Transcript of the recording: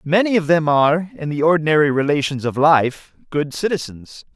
Many of them are, in the ordinary relations of life, good citizens.